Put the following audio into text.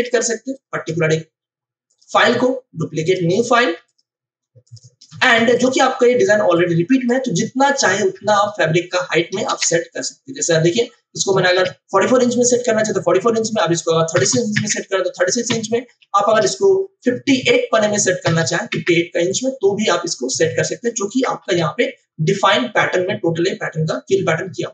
कर सकते हो पर्टिकुलर एक फाइल को, डुप्लीकेट न्यू फाइल, एंड जो कि आपका ये डिजाइन ऑलरेडी रिपीट में है तो जितना चाहे उतना आप फैब्रिक का हाइट में आप सेट कर सकते हैं। जैसे आप देखिए इसको मैंने अगर 44 इंच में सेट करना चाहते तो 44 इंच में, आप इसको अगर 36 इंच में सेट करें तो 36 इंच में, आप अगर इसको 58 पने में सेट करना चाहें 58 का इंच में तो भी आप इसको सेट कर सकते हैं, जो कि आपका यहाँ पे डिफाइंड पैटर्न में टोटली पैटर्न का फिल पैटर्न किया।